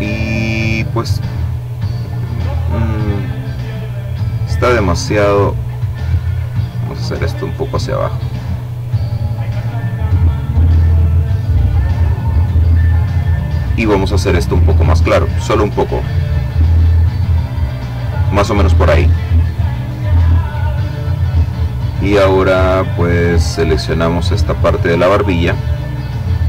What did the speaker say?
y pues está demasiado. Vamos a hacer esto un poco hacia abajo. Y vamos a hacer esto un poco más claro, solo un poco, más o menos por ahí. Y ahora pues seleccionamos esta parte de la barbilla